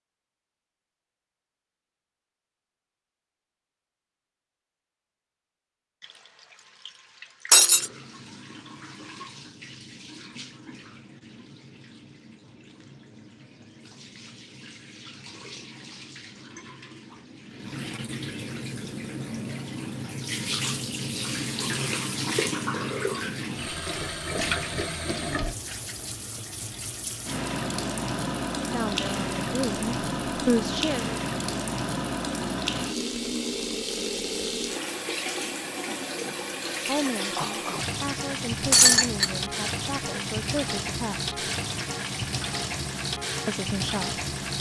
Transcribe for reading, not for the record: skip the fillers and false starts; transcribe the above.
Cruise ship. All men, travelers including the Indians have traveled for a purpose of health. Position shot.